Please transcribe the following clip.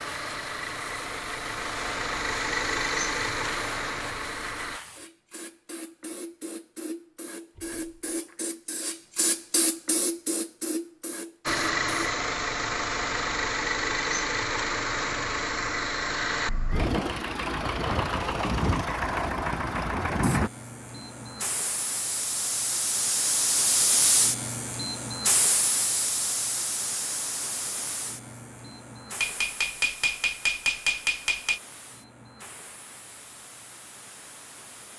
(no speech)